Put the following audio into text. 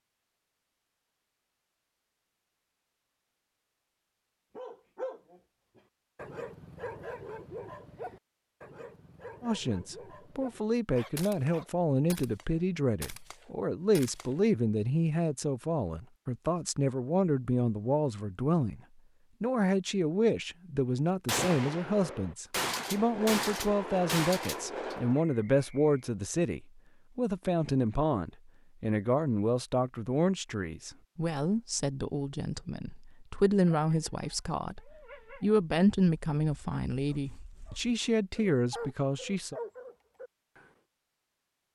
Cautions. Poor Felipe could not help falling into the pit he dreaded, or at least believing that he had so fallen. Her thoughts never wandered beyond the walls of her dwelling, nor had she a wish that was not the same as her husband's. He bought one for 12,000 ducats in one of the best wards of the city, with a fountain and pond, and a garden well stocked with orange trees. "Well," said the old gentleman, twiddling round his wife's card, "you are bent on becoming a fine lady." She shed tears because she saw